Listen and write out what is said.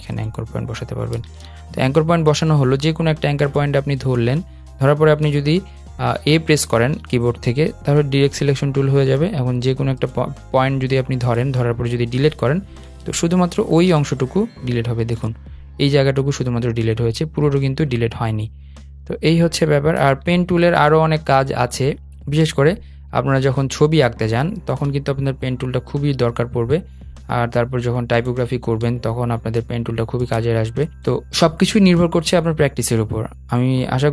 এখানে anchor point বসাতে পারবেন। তো অ্যাঙ্কর পয়েন্ট বসানো হলো, যে কোনো একটা অ্যাঙ্কর পয়েন্ট আপনি ধরলেন, ধরার পরে আপনি যদি এ প্রেস করেন কিবোর্ড থেকে তাহলে ডিরেক্ট সিলেকশন টুল হয়ে যাবে। এখন যে কোনো একটা পয়েন্ট যদি আপনি ধরেন, ধরার পরে যদি ডিলিট করেন তো শুধুমাত্র ওই অংশটুকু ডিলিট হবে। দেখুন এই জায়গাটুকু শুধুমাত্র ডিলিট হয়েছে, পুরোটা কিন্তু ডিলিট হয়নি। তো এই হচ্ছে ব্যাপার। আর পেন টুলের আরও অনেক কাজ আছে, বিশেষ করে আপনারা যখন ছবি আঁকতে যান তখন কিন্তু আপনাদের পেন টুলটা খুবই দরকার পড়বে। আর তারপর যখন টাইপোগ্রাফি করবেন তখন আপনাদের পেন টুলটা খুবই কাজে আসবে। তো সব কিছুই নির্ভর করছে আপনার প্র্যাকটিসের উপর। আমি আশা